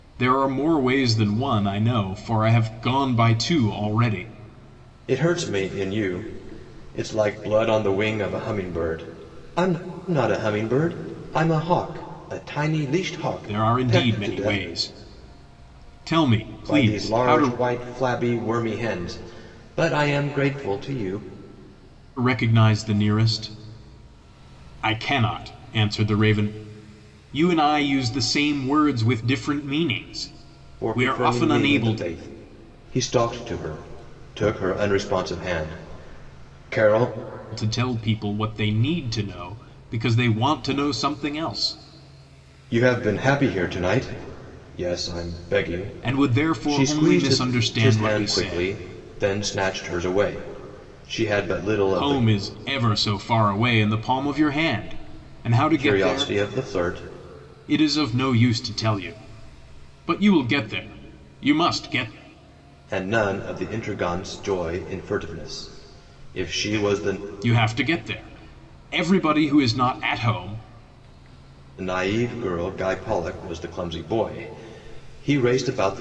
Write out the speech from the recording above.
There are more ways than one, I know, for I have gone by 2 already. It hurts me in you. It's like blood on the wing of a hummingbird. I'm not a hummingbird. I'm a hawk, a tiny leashed hawk. There are indeed many ways. Tell me, please, by these large, white, flabby, wormy hens. But I am grateful to you. Recognize the nearest? I cannot, answered the raven. You and I use the same words with different meanings. We are often unable to... He stalked to her, took her unresponsive hand. Carol? To tell people what they need to know, because they want to know something else. You have been happy here tonight. Yes, I'm begging. And would therefore only misunderstand what we say. Then snatched hers away. She had but little of home is ever so far away in the palm of your hand. And how to get there... Curiosity of the flirt. It is of no use to tell you. But you will get there. You must get there. And none of the intrigante's joy in furtiveness. If she was the... You have to get there. Everybody who is not at home... The naive girl, Guy Pollock, was the clumsy boy. He raced about the